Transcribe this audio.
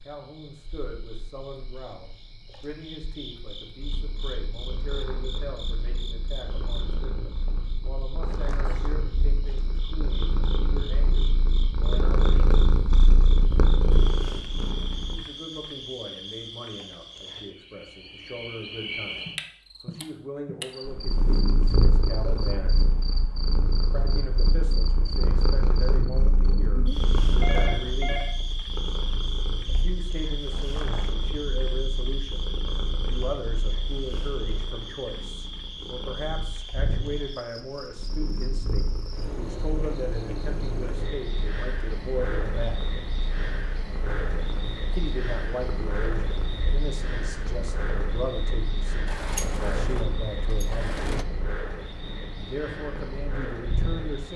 Calhoun stood with sullen brow, gritting his teeth like a beast of prey momentarily withheld from making an attack upon his victim, while the mustanger appeared to take things as coolly as either angry or unrelievable. He was a good-looking boy and made money enough, as she expressed it, to show her a good time, so she was willing to overlook his weakness and his callous vanity. The cracking of the pistols, which they expected every moment to hear, was a relief. Few stayed in the saloon from sheer irresolution, a few others of cooler courage from choice, or perhaps actuated by a more astute instinct, which told them that in attempting to escape they might get a bullet in the back. Kitty did not like the arrangement, innocently suggesting that her brother take the seat, while she went back to her mother. Therefore commanded you to return your